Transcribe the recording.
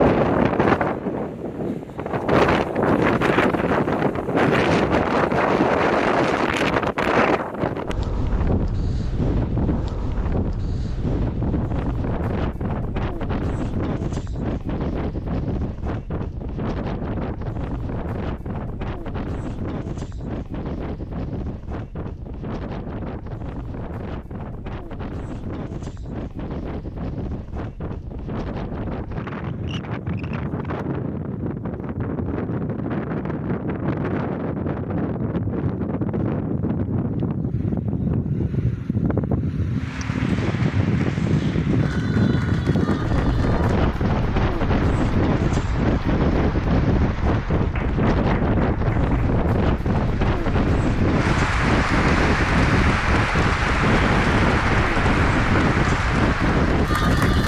(no speech)